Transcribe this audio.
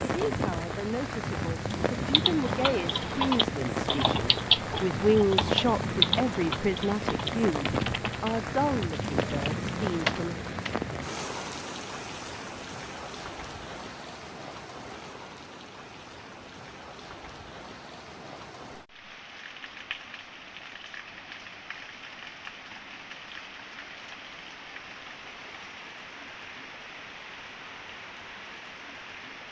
It is, however, noticeable that even the gayest queensland species, with wings shot with every prismatic hue, are dull-looking birds seen from